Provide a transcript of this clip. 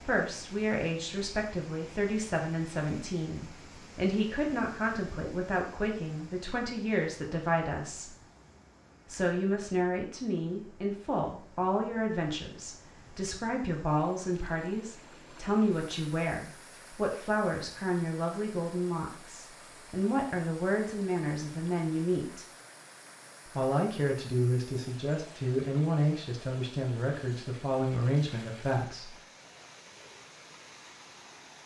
First, we are aged respectively 37 and 17, and he could not contemplate without quaking the 20 years that divide us. So you must narrate to me in full all your adventures, describe your balls and parties, tell me what you wear, what flowers crown your lovely golden locks, and what are the words and manners of the men you meet. All I care to do is to suggest to anyone anxious to understand the records the following arrangement of facts.